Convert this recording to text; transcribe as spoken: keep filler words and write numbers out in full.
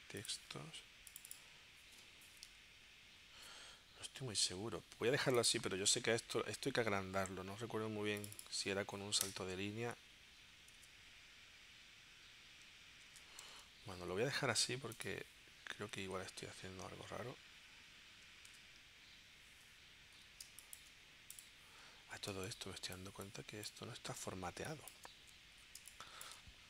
textos. No estoy muy seguro. Voy a dejarlo así, pero yo sé que esto, esto hay que agrandarlo. No recuerdo muy bien si era con un salto de línea. Bueno, lo voy a dejar así porque creo que igual estoy haciendo algo raro. A todo esto me estoy dando cuenta que esto no está formateado.